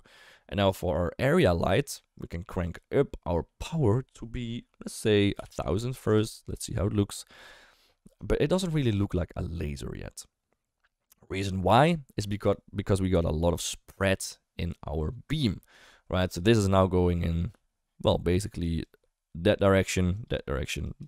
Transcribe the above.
And now for our area lights, we can crank up our power to be, let's say, 1000 first. Let's see how it looks. But it doesn't really look like a laser yet. Reason why is because we got a lot of spread in our beam, right? So this is now going in, well, basically that direction,